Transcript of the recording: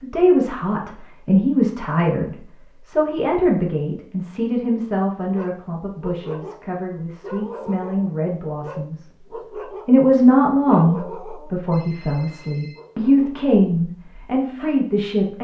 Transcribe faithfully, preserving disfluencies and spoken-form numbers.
The day was hot, and he was tired, so he entered the gate and seated himself under a clump of bushes covered with sweet-smelling red blossoms. And it was not long before he fell asleep. The youth came and freed the ship